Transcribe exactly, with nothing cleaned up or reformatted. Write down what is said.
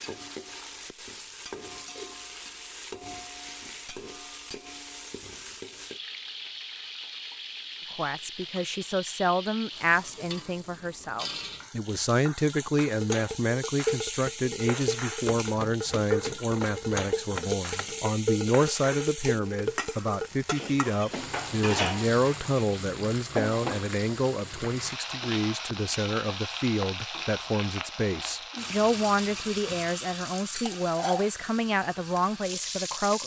Requests because she so seldom asked anything for herself. It was scientifically and mathematically constructed ages before modern science or mathematics were born. On the north side of the pyramid, about fifty feet up, there is a narrow tunnel that runs down at an angle of twenty-six degrees to the center of the field that forms its base. Jill wandered through the airs at her own sweet will, always coming out at the wrong place for the croak